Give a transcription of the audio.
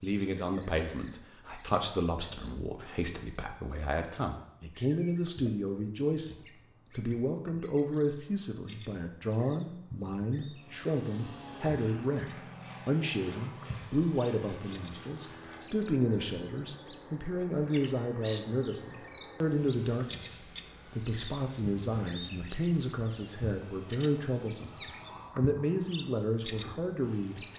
Leaving it on the pavement, I clutched the lobster and walked hastily back the way I had come. He came into the studio rejoicing to be welcomed over effusively by a drawn, lined, shrunken, haggard wreck, unshaven, blue-white about the nostrils, stooping in the shoulders, and peering under his eyebrows nervously. I heard into the darkness that the spots in his eyes and the pains across his head were very troublesome, and that Maisie's letters were hard to read